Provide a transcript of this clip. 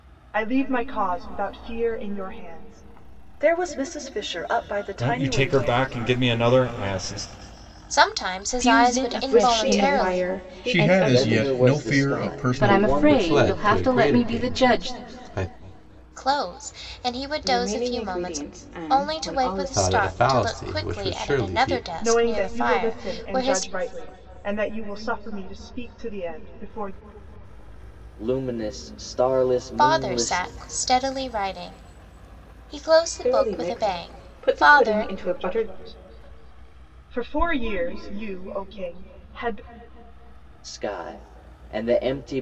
I leave my cause without fear in your hands. There was Mrs. Fisher up by the tiny window. You take her back and give me another? Sometimes his eyes would involuntarily. She had as yet no fear of personal. But I'm afraid you'll have to let me be the judge. Close, and he would doze a few moments, only to wake with a start to look quickly at another desk near the fire, where his rightly, and that you will suffer me to speak to the end before you. Luminous, starless, father sat steadily writing. He closed the book with a bang. Put father into a buttered. For 4 years, you, O king, had sky, and the empty